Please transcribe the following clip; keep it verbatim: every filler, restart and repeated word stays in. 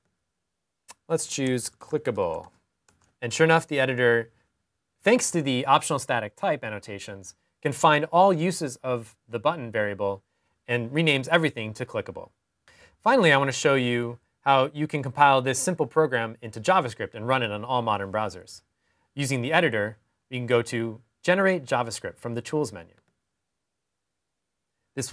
let's choose clickable. And sure enough, the editor, thanks to the optional static type annotations, can find all uses of the button variable and renames everything to clickable. Finally, I want to show you how you can compile this simple program into JavaScript and run it on all modern browsers. Using the editor, you can go to Generate JavaScript from the Tools menu.